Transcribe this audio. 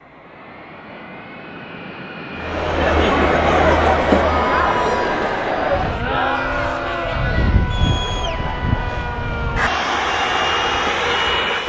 (no speech)